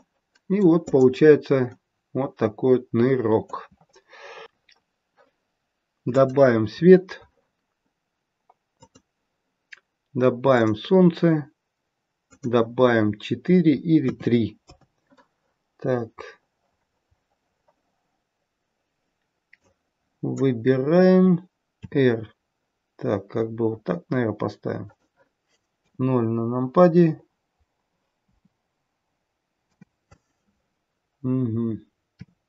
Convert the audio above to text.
И вот получается вот такой вот нырок. Добавим свет. Добавим солнце. Добавим 4 или 3. Так. Выбираем R. Так, как бы вот так, наверное, поставим. 0 на нампаде. Угу.